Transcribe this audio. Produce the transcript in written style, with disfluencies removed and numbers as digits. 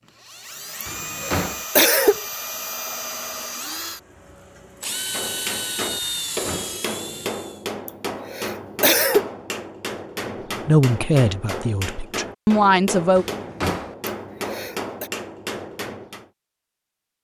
No one cared about the old picture. Wine to vote.